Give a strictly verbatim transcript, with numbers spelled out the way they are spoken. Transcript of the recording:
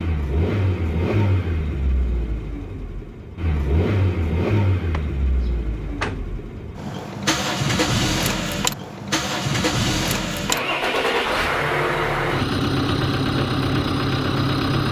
(no speech)